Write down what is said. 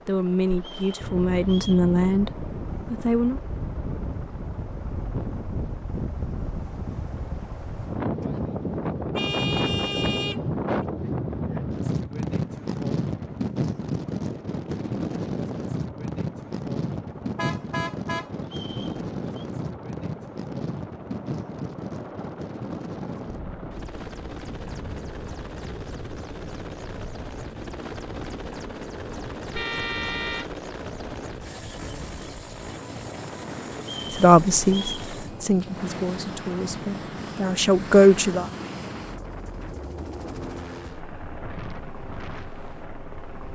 There were many beautiful maidens in the land, but they were not. Said Arbaces, sinking his voice into a whisper, "Thou shalt go to thy